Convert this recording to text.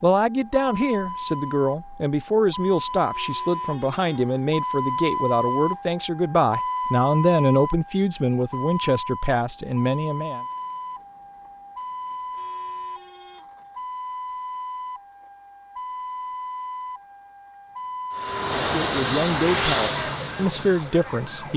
"Well, I get down here," said the girl, and before his mule stopped, she slid from behind him and made for the gate without a word of thanks or goodbye. Now and then an open feudsman with a Winchester passed, and many a man it was young Dave Tower. Atmospheric difference.